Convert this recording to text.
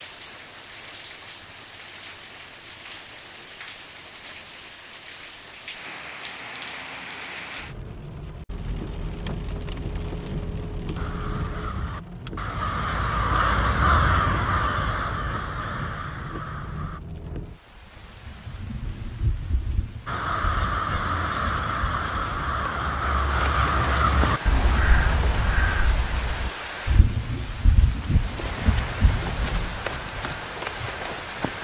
(no speech)